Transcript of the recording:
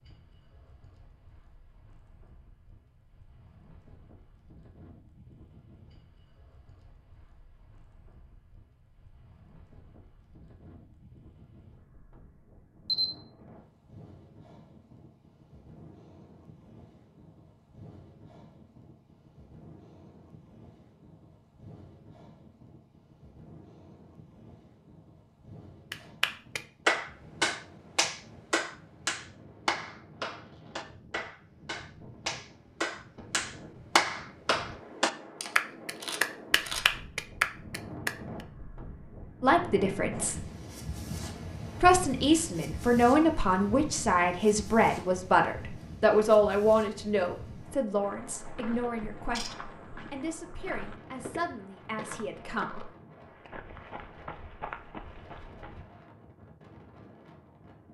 Like the difference. Preston Eastman for knowing upon which side his bread was buttered. That was all I wanted to know, said Lawrence, ignoring her question, and disappearing as suddenly as he had come.